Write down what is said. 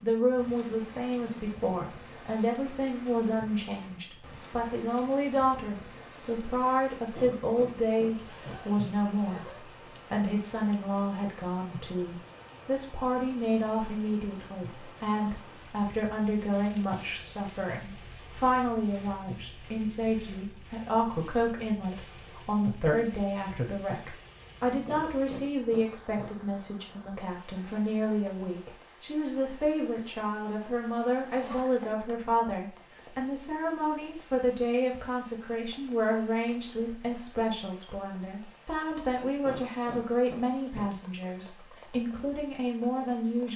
The room was the same as before, and everything was unchanged, but his only daughter, the pride of his old days, was no more, and his son in law had gone too. This party made off immediately, and, after undergoing much suffering, finally arrived in safety at Ocracoke Inlet on the 3rd day after the wreck. I did not receive the expected message from the captain for nearly a week. She was the favorite child of her mother as well as of her father, and the ceremonies for the day of consecration were arranged with especial splendor. Found that we were to have a great many passengers, including a more than usual